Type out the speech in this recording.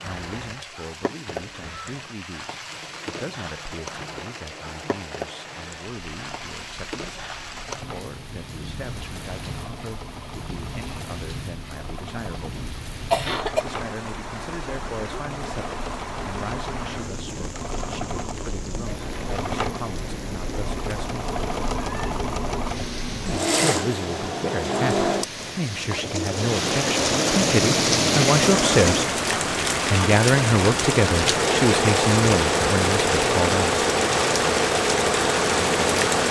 reasons for believing it can briefly do. It does not appear to me that anything is unworthy of your acceptance, or that the establishment I can offer would be any other than highly desirable. This matter may be considered therefore as finally settled, and rising Shiva spoke. Shiva quitted the room, but Mr. Collins did not thus address me. I'm sure Lizzie will be very happy. I am sure she can have no objection. Come, Kitty, I want you upstairs. And gathering her work together, she was hastening away when Elizabeth called out.